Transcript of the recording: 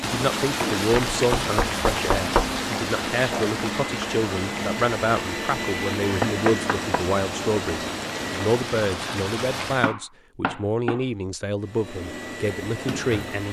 did not think of the warm sun and the fresh air. He did not care for the little cottage children that ran about and crackled when they were in the woods looking for wild strawberries, nor the birds, nor the red clouds which morning and evening sailed above him, gave the little tree any